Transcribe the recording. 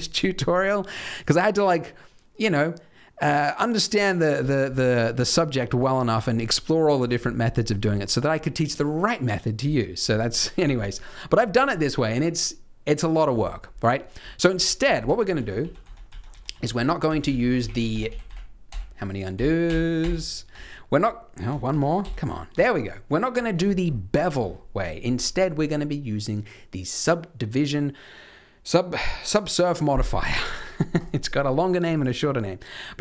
tutorial because I had to, like, you know, understand the subject well enough and explore all the different methods of doing it so that I could teach the right method to use. So that's, anyways, but I've done it this way, and it's a lot of work, right? So instead, what we're going to do is we're not going to use the, how many undos? We're not, oh, one more, come on, there we go. We're not going to do the bevel way. Instead, we're going to be using the subsurf modifier. It's got a longer name and a shorter name.